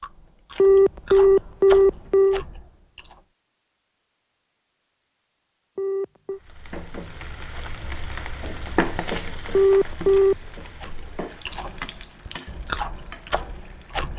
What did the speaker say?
(no speech)